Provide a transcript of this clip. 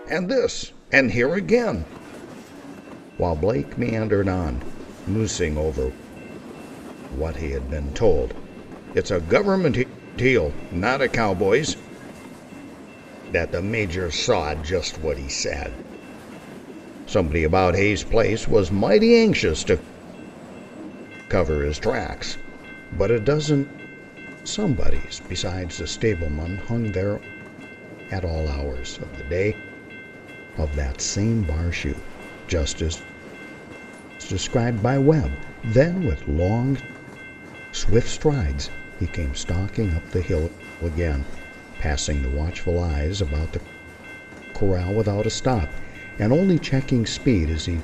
and this, and here again, while Blake meandered on, musing over what he had been told. It's a government deal, not a cowboy's. That the major saw just what he said. Somebody about Hayes Place was mighty anxious to cover his tracks, but a dozen somebodies besides the stableman hung there at all hours of the day of that same bar shoot, just as described by Webb. Then, with long, swift strides, he came stalking up the hill again, passing the watchful eyes about the corral without a stop, and only checking speed as he